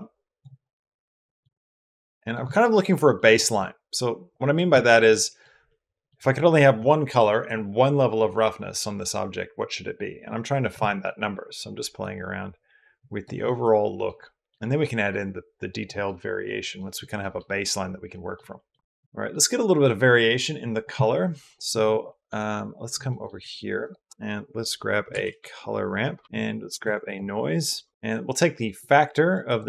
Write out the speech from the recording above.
And I'm kind of looking for a baseline. So what I mean by that is, if I could only have one color and one level of roughness on this object, what should it be? And I'm trying to find that number. So I'm just playing around with the overall look. And then we can add in the detailed variation once we kind of have a baseline that we can work from. All right, let's get a little bit of variation in the color. So let's come over here and let's grab a color ramp and let's grab a noise. And we'll take the factor of